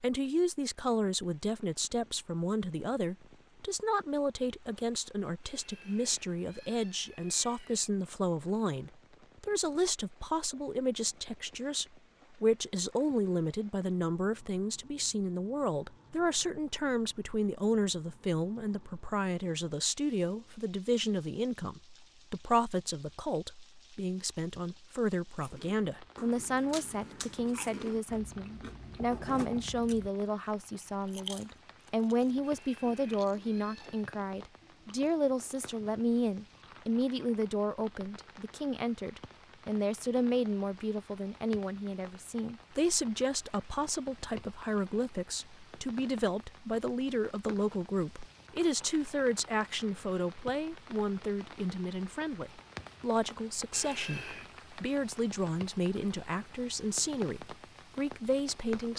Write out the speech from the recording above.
and to use these colors with definite steps from one to the other does not militate against an artistic mystery of edge and softness in the flow of line. There is a list of possible images' textures, which is only limited by the number of things to be seen in the world. There are certain terms between the owners of the film and the proprietors of the studio for the division of the income, the profits of the cult being spent on further propaganda. When the sun was set, the king said to his huntsman, "Now come and show me the little house you saw in the wood." And when he was before the door, he knocked and cried, "Dear little sister, let me in." Immediately the door opened. The king entered, and there stood a maiden more beautiful than anyone he had ever seen. They suggest a possible type of hieroglyphics to be developed by the leader of the local group. It is 2/3 action photoplay, 1/3 intimate and friendly. Logical succession. Beardsley drawings made into actors and scenery. Greek vase paintings